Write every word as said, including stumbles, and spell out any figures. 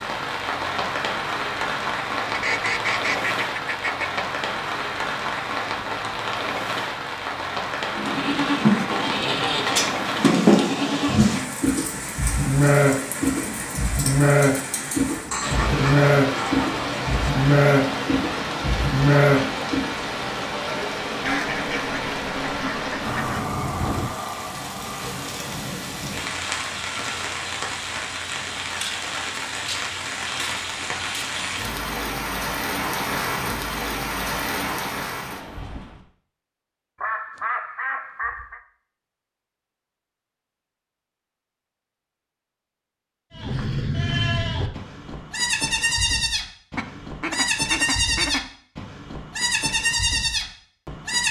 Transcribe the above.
(no speech)